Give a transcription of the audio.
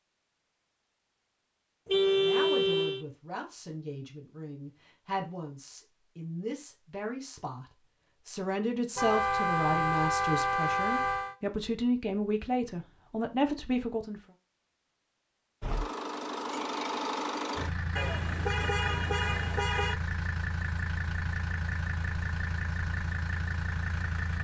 Now adorned with Ralph's engagement ring, had once, in this very spot, surrendered itself to the riding master's pressure. The opportunity came a week later, on that never-to-be-forgotten Friday.